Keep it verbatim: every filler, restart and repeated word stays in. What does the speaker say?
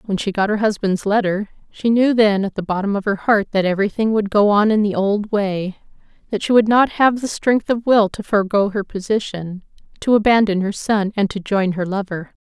When she got her husband's letter, she knew then at the bottom of her heart that everything would go on in the old way, that she would not have the strength of will to forego her position, to abandon her son, and to join her lover.